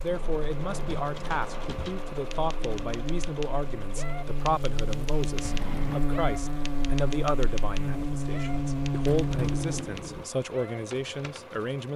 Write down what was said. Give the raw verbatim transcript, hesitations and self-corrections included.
Therefore it must be our task to prove to the thoughtful by reasonable arguments the prophethood of Moses, of Christ, and of the other divine manifestations. Behold in existence such organizations, arrangements,